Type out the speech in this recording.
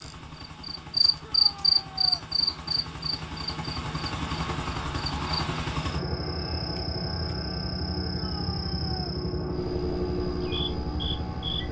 (no speech)